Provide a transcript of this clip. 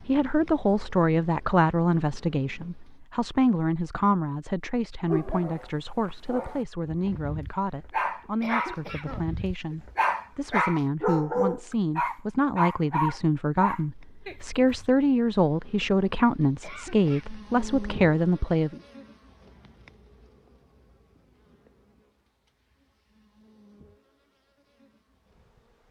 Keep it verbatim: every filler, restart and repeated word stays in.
He had heard the whole story of that collateral investigation, how Spangler and his comrades had traced Henry Poindexter's horse to the place where the Negro had caught it, on the outskirts of the plantation. This was a man who, once seen, was not likely to be soon forgotten. Scarce thirty years old, he showed a countenance, scathed, less with care than the play of